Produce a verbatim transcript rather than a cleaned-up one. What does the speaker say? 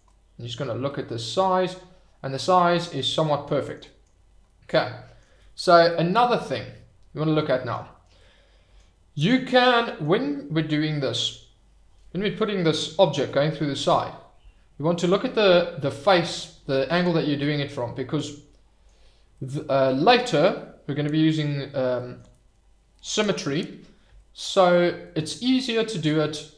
I'm just going to look at the size, and the size is somewhat perfect. Okay, so another thing you want to look at now. You can, when we're doing this, when we're putting this object going through the side, you want to look at the, the face, the angle that you're doing it from, because the, uh, later we're going to be using um, symmetry, so it's easier to do it